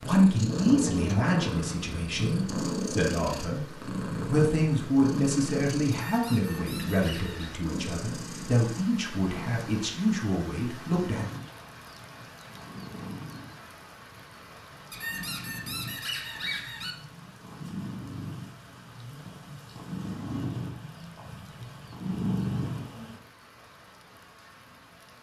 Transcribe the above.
One can easily imagine a situation, said Arthur, where things would necessarily have no weight relatively to each other, though each would have its usual weight looked at.